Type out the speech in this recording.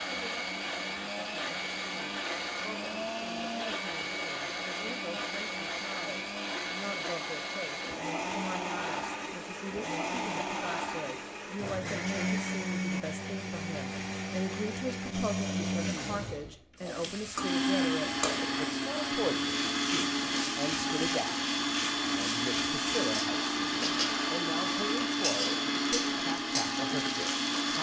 To his proposal to return to Carthage and open his school generate. It's not important. I'm still a guy. And Miss Priscilla has seen it. And now her employer took tap-tap on her foot.